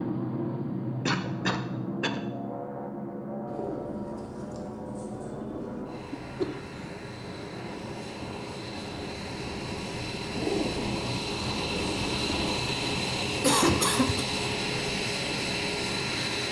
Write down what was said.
(no speech)